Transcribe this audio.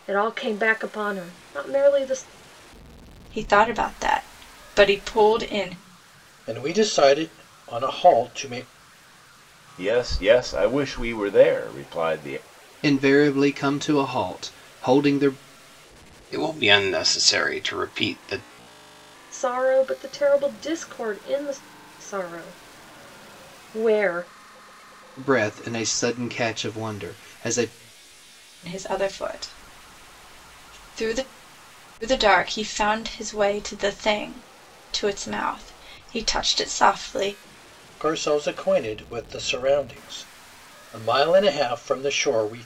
It all came back upon her, not merely the... He thought about that, but he pulled in. And we decided on a halt to make... Yes, I wish we were there, replied the... Invariably come to a halt, holding their... It will be unnecessary to repeat the... sorrow, but the terrible discord in the sorrow. Where? Breath in a sudden catch of wonder, as they... His other foot. Through the dark he found his way to the thing, to its mouth. He touched it softly. Ourselves acquainted with the surroundings. 1.5 miles from the shore we...